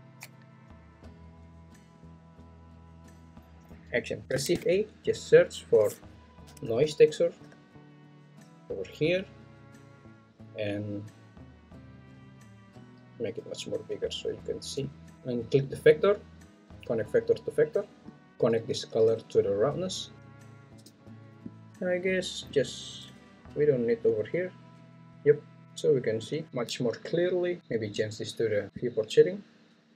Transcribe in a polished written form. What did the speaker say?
Action. Press Shift A, just search for noise texture over here and make it much more bigger so you can see. And click the vector, connect vector to vector, connect this color to the roughness. I guess we don't need over here. Yep, so we can see much more clearly. Maybe change this to the viewport setting.